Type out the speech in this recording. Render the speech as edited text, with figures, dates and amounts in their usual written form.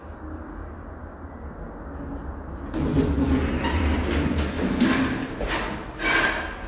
(no speech)